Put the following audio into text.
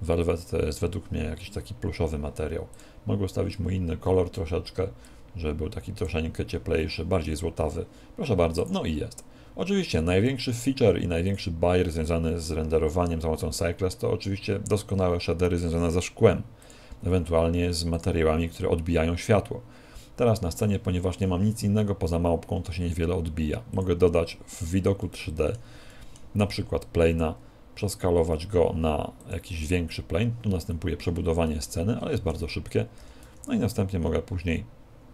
Velvet to jest według mnie jakiś taki pluszowy materiał. Mogę ustawić mu inny kolor troszeczkę, żeby był taki troszeczkę cieplejszy, bardziej złotawy. Proszę bardzo, no i jest. Oczywiście największy feature i największy bajer związany z renderowaniem za pomocą Cycles to oczywiście doskonałe shadery związane ze szkłem, ewentualnie z materiałami, które odbijają światło. Teraz na scenie, ponieważ nie mam nic innego poza małpką, to się niewiele odbija. Mogę dodać w widoku 3D na przykład plane'a, przeskalować go na jakiś większy plane. Tu następuje przebudowanie sceny, ale jest bardzo szybkie. No i następnie mogę później